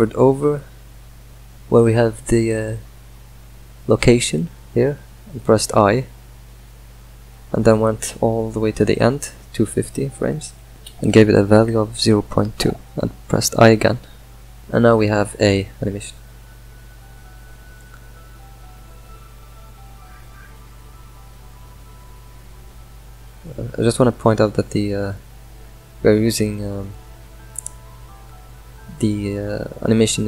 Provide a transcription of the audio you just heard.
over where we have the location here, and pressed I, and then went all the way to the end, 250 frames, and gave it a value of 0.2, and pressed I again, and now we have a animation. I just want to point out that we're using the animation